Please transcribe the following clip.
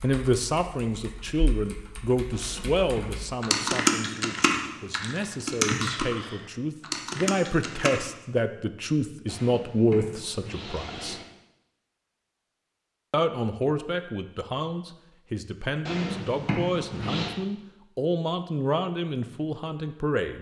And if the sufferings of children go to swell the sum of sufferings which was necessary to pay for truth, then I protest that the truth is not worth such a price. Out on horseback with the hounds, his dependents, dog boys and huntsmen, all mounted round him in full hunting parade.